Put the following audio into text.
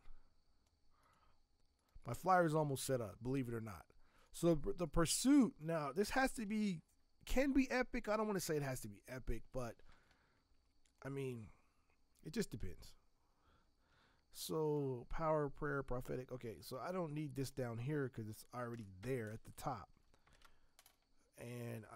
My flyer is almost set up, believe it or not. So the pursuit, now this has to be, can be epic. I don't want to say it has to be epic, but I mean, it just depends. So power, prayer, prophetic. Okay, so I don't need this down here because it's already there at the top. And